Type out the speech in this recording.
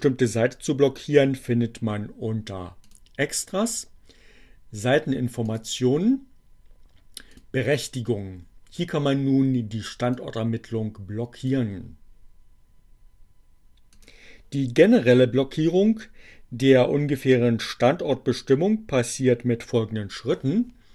bestimmte Seite zu blockieren, findet man unter Extras, Seiteninformationen, Berechtigungen. Hier kann man nun die Standortermittlung blockieren. Die generelle Blockierung der ungefähren Standortbestimmung passiert mit folgenden Schritten.